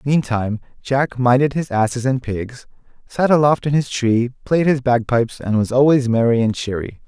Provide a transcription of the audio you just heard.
Meantime, Jack minded his asses and pigs, sat aloft in his tree, played his bagpipes, and was always merry and cheery.